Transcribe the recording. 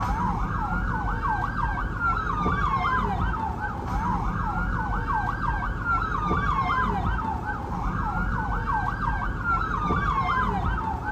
(no speech)